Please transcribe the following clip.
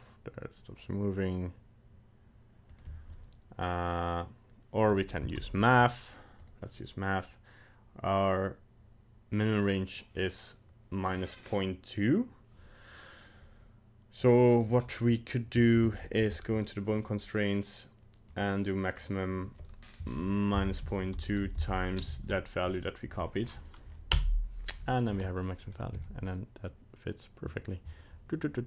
There, it stops moving. Or we can use math. Let's use math. Our minimum range is -0.2. So what we could do is go into the bone constraints and do maximum -0.2 times that value that we copied. And then we have our maximum value, and then that fits perfectly.